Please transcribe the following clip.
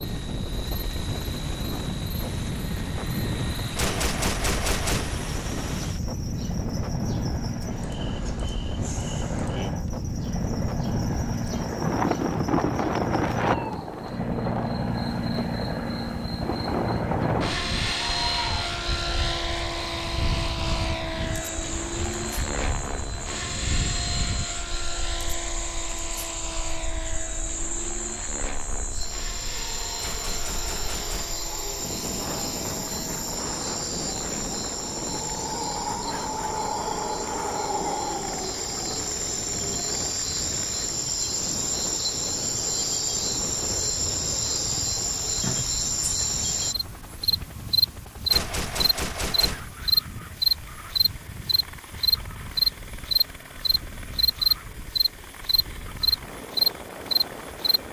(no speech)